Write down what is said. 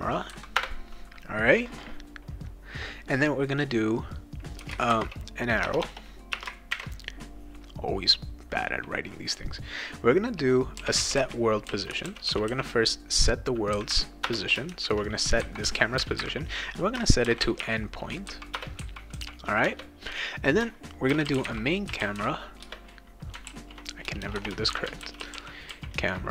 Alright. And then we're gonna do an arrow. Always bad at writing these things. We're gonna do a set world position. So we're gonna first set the world's position. So we're gonna set this camera's position, and we're gonna set it to endpoint. Alright, and then we're gonna do a main camera. I can never do this correct. Camera